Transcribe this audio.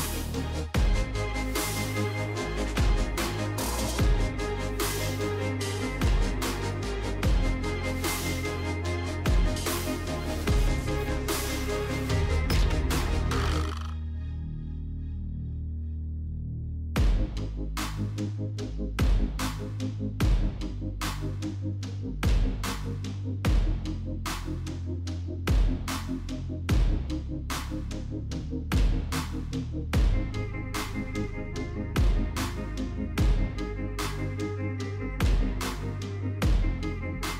(no speech)